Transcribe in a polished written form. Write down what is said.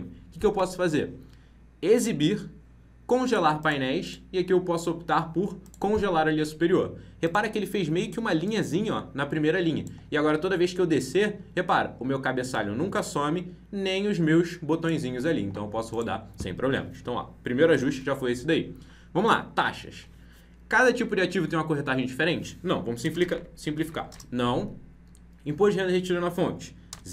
O que eu posso fazer? Exibir, congelar painéis, e aqui eu posso optar por congelar a linha superior. Repara que ele fez meio que uma linhazinha, ó, na primeira linha. E agora toda vez que eu descer, repara, o meu cabeçalho nunca some, nem os meus botõezinhos ali. Então eu posso rodar sem problemas. Então, ó, primeiro ajuste já foi esse daí. Vamos lá, taxas. Cada tipo de ativo tem uma corretagem diferente? Não, vamos simplificar. Não. Imposto de renda retido na fonte.